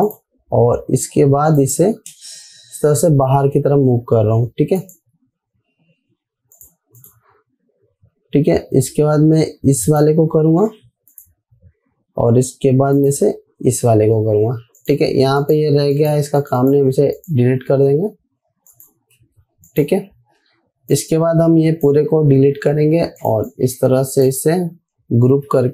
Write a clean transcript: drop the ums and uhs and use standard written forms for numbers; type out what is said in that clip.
और इसके बाद इसे इस तरह से बाहर की तरफ मूव कर रहा हूँ। ठीक है, ठीक है। इसके बाद मैं इस वाले को करूँगा और इसके बाद में से इस वाले को करूँगा। ठीक है, यहाँ पे ये रह गया, इसका काम नहीं, हम इसे डिलीट कर देंगे। ठीक है, इसके बाद हम ये पूरे को डिलीट करेंगे और इस तरह से इसे ग्रुप करके